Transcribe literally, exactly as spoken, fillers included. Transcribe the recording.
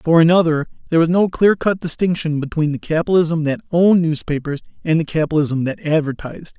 For another, there was no clear-cut distinction between the capitalism that owned newspapers and the capitalism that advertised.